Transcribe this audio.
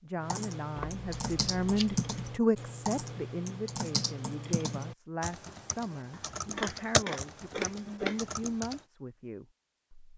John and I have determined to accept the invitation you gave us last summer for Harold to come and spend a few months with you.